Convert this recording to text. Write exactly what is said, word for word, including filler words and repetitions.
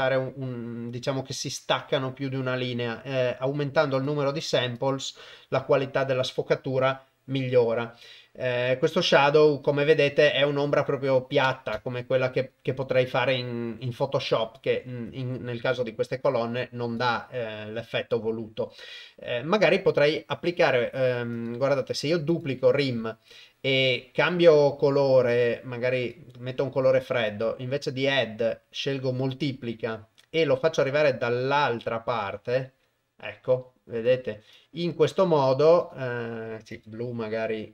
un, un, diciamo che si staccano più di una linea, eh, aumentando il numero di samples la qualità della sfocatura migliora. Eh, questo shadow, come vedete, è un'ombra proprio piatta, come quella che, che potrei fare in, in Photoshop, che in, nel caso di queste colonne non dà eh, l'effetto voluto. Eh, magari potrei applicare, ehm, guardate, se io duplico Rim e cambio colore, magari metto un colore freddo, invece di Add scelgo Moltiplica e lo faccio arrivare dall'altra parte, ecco, vedete, in questo modo, eh, sì, blu magari